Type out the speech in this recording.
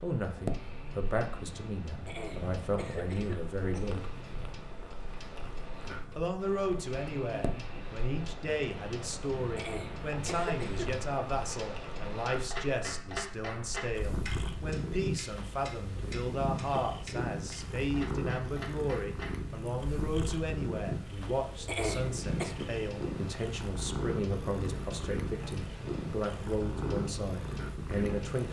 Oh, nothing. Her back was to me now, and I felt that I knew her very well. Along the road to anywhere, when each day had its story, when time was yet our vassal, and life's jest was still unstale, when peace unfathomed filled our hearts as, bathed in amber glory, along the road to anywhere, we watched the sunsets pale. Intentional springing upon his prostrate victim, Black rolled to one side, and in a twinkling